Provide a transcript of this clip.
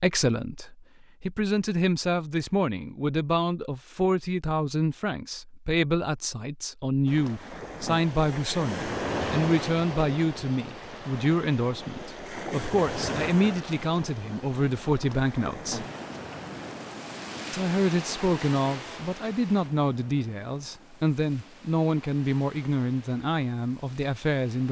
Excellent. He presented himself this morning with a bond of 40,000 francs, payable at sight on you, signed by Busoni, and returned by you to me, with your endorsement. Of course, I immediately counted him over the 40 banknotes. I heard it spoken of, but I did not know the details, and then no one can be more ignorant than I am of the affairs in the